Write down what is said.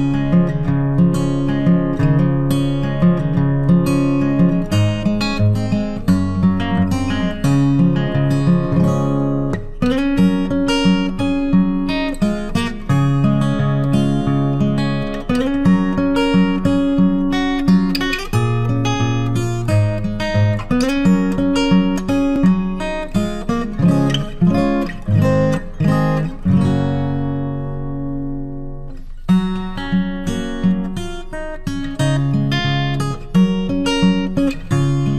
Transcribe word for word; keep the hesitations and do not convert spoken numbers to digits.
(no speech)